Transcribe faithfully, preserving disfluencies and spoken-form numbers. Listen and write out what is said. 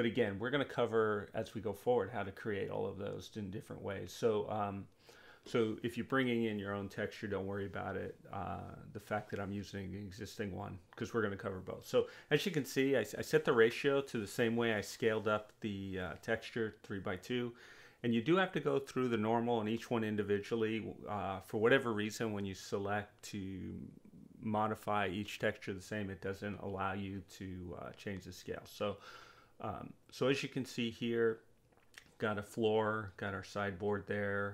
But again, we're going to cover as we go forward how to create all of those in different ways. So, um, so if you're bringing in your own texture, don't worry about it. Uh, the fact that I'm using an existing one, because we're going to cover both. So as you can see, I, I set the ratio to the same way I scaled up the uh, texture three by two. And you do have to go through the normal and each one individually uh, for whatever reason. When you select to modify each texture the same, it doesn't allow you to uh, change the scale. So, um, so as you can see here, got a floor, got our sideboard there.